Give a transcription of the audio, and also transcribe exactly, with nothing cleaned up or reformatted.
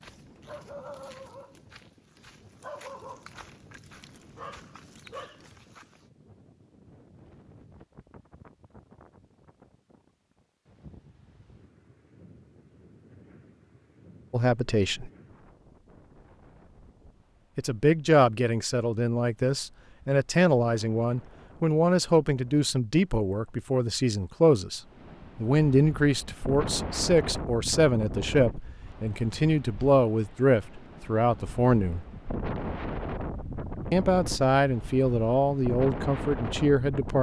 Habitation. It's a big job getting settled in like this, and a tantalizing one when one is hoping to do some depot work before the season closes. The wind increased to force six or seven at the ship and continued to blow with drift throughout the forenoon. Camp outside and feel that all the old comfort and cheer had departed.